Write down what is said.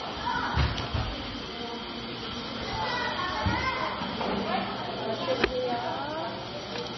(no speech)